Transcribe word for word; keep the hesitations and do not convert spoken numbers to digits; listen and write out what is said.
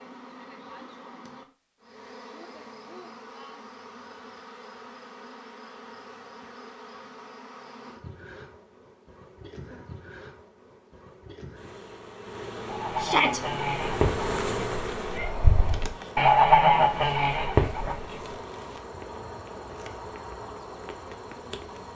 Shit!